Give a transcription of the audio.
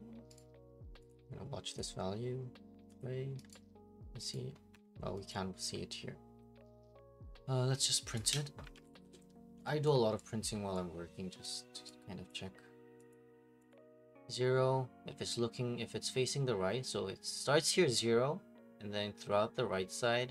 I'm gonna watch this value play. Let's see. Well, we can't see it here. Let's just print it. I do a lot of printing while I'm working, just to kind of check. 0, if it's facing the right, so it starts here 0, and then throughout the right side